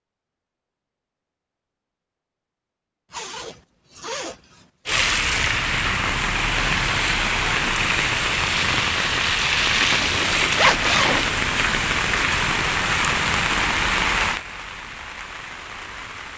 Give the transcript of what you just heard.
(no speech)